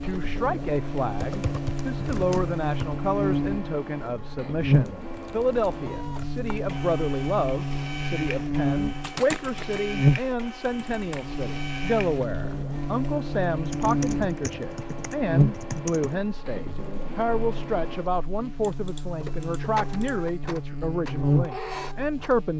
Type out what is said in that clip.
To strike a flag is to lower the national colors in token of submission. Philadelphia, city of brotherly love, city of Penn, Quaker City, and Centennial City. Delaware, Uncle Sam's pocket handkerchief, and Blue Hen State. Power will stretch about 1/4 of its length and retract nearly to its original length. And turpentine.